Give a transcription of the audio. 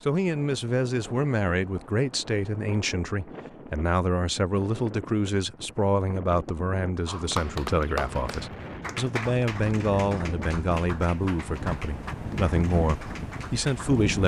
So he and Miss Veses were married with great state and ancientry, and now there are several little de Cruzes sprawling about the verandas of the Central Telegraph Office. Because of the Bay of Bengal and a Bengali babu for company. Nothing more. He sent foolish letters